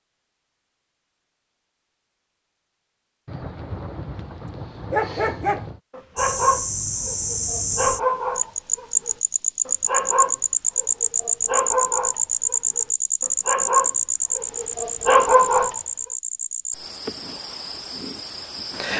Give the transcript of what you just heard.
(no speech)